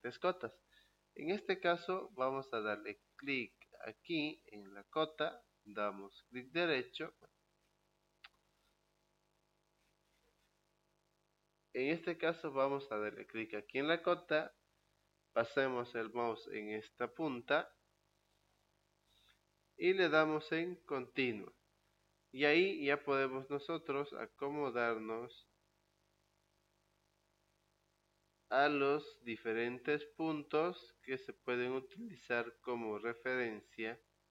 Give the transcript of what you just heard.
cotas. En este caso vamos a darle clic aquí en la cota, damos clic derecho. En este caso vamos a darle clic aquí en la cota, pasemos el mouse en esta punta y le damos en continua. Y ahí ya podemos nosotros acomodarnos a los diferentes puntos que se pueden utilizar como referencia